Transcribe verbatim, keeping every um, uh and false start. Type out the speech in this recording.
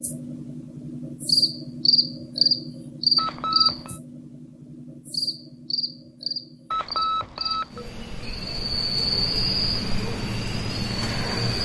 (no speech)